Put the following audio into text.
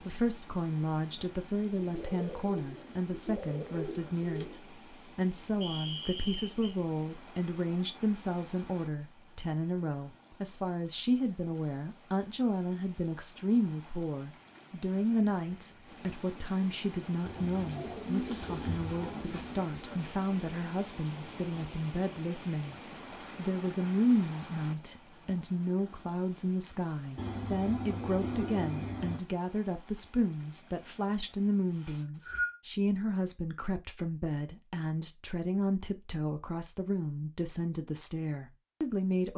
The first coin lodged at the further left-hand corner, and the second rested near it. And so on the pieces were rolled and arranged themselves in order, 10 in a row. As far as she had been aware, Aunt Joanna had been extremely poor. During the night, at what time she did not know, Mrs. Hockin awoke with a start and found that her husband was sitting up in bed listening. There was a moon that night, and no clouds in the sky. Then it groped again and gathered up the spoons that flashed in the moonbeams. She and her husband crept from bed and, treading on tiptoe across the room, descended the stair. Made